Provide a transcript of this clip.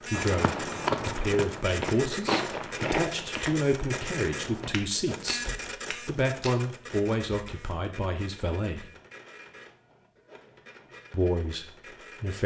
He drove a pair of bay horses attached to an open carriage with 2 seats, the back one always occupied by his valet. Boys